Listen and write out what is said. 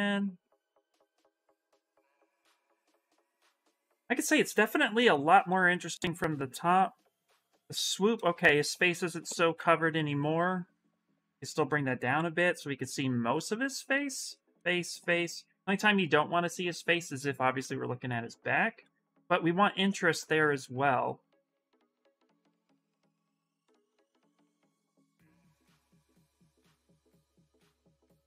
And I could say it's definitely a lot more interesting from the top. The swoop, okay, his face isn't so covered anymore. You still bring that down a bit so we can see most of his face. Face. Only time you don't want to see his face is if obviously we're looking at his back. But we want interest there as well.